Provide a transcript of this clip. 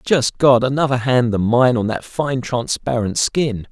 Just God, another hand than mine on that fine transparent skin.